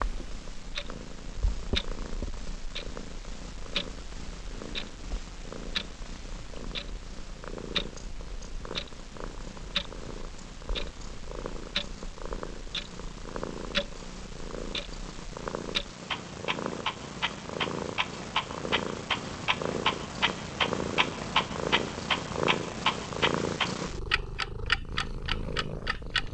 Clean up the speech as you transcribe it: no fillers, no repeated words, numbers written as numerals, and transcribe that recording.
(no speech)